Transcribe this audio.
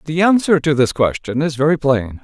The answer to this question is very plain.